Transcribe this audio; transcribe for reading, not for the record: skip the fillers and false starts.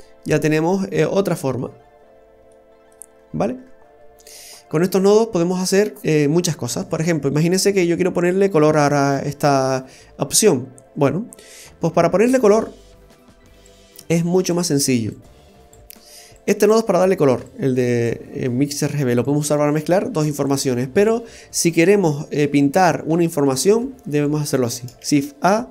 ya tenemos otra forma, ¿vale? Con estos nodos podemos hacer muchas cosas. Por ejemplo, imagínense que yo quiero ponerle color a esta opción. Bueno, pues para ponerle color es mucho más sencillo. Este nodo es para darle color, el de MixRGB, lo podemos usar para mezclar dos informaciones, pero si queremos pintar una información debemos hacerlo así, Shift A